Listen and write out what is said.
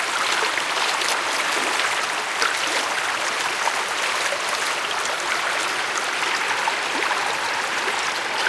(no speech)